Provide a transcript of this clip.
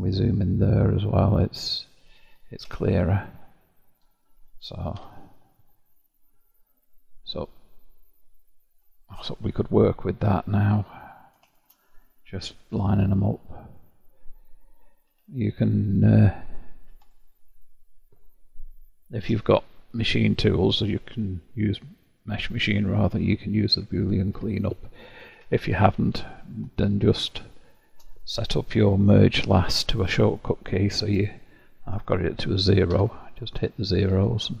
We zoom in there as well, it's clearer. So we could work with that now, just lining them up. You can, if you've got machine tools, you can use Mesh Machine rather. You can use the Boolean cleanup. If you haven't, then just set up your merge last to a shortcut key. So I've got it to a 0. Just hit the zeros and